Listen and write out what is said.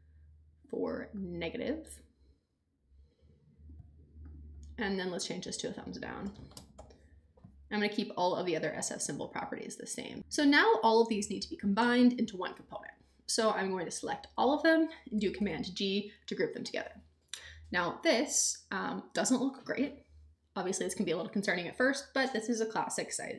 for negative. And then let's change this to a thumbs down. I'm going to keep all of the other SF symbol properties the same. So now all of these need to be combined into one component. So I'm going to select all of them and do Command G to group them together. Now this doesn't look great. Obviously this can be a little concerning at first, but this is a classic site